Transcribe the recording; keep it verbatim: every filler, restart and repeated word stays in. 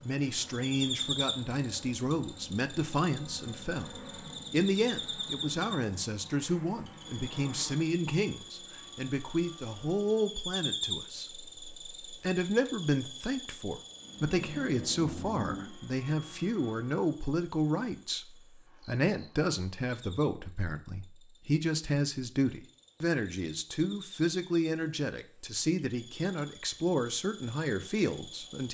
Many strange, forgotten dynasties rose, met defiance, and fell. In the end, it was our ancestors who won and became simian kings and bequeathed the whole planet to us, and have never been thanked for it. But they carry it so far, they have few or no political rights. An ant doesn't have the vote, apparently. He just has his duty. Energy is too physically energetic to see that he cannot explore certain higher fields until